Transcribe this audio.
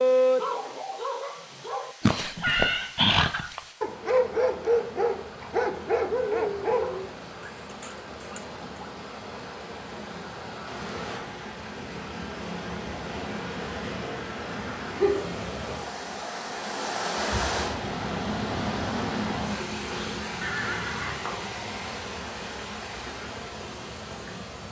(no speech)